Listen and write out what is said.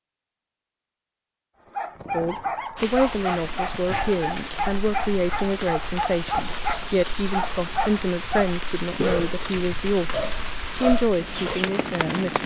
The Waverley novels were appealing and were creating a great sensation, yet even Scott's intimate friends did not know that he was the author. He enjoyed keeping the affair a mystery.